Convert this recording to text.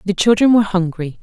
The children were hungry,